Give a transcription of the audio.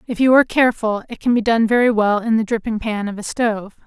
If you are careful, it can be done very well in the dripping pan of a stove.